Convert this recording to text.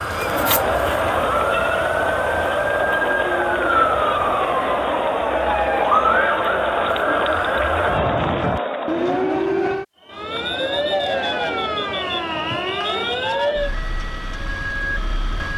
(no speech)